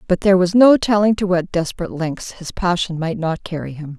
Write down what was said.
But there was no telling to what desperate lengths his passion might not carry him.